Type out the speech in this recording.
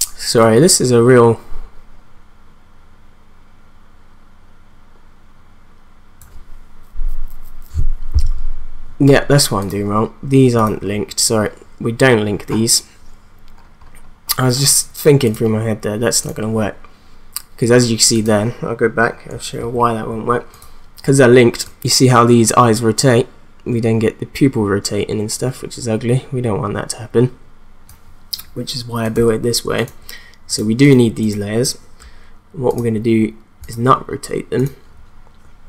Sorry, this is a real yeah, that's what I'm doing wrong. These aren't linked. Sorry, we don't link these. I was just thinking through my head there, that's not going to work, because as you can see then, I'll go back, I'll show you why that won't work. Because they're linked, you see how these eyes rotate, we then get the pupil rotating and stuff, which is ugly. We don't want that to happen, which is why I built it this way. So we do need these layers. What we're going to do is not rotate them.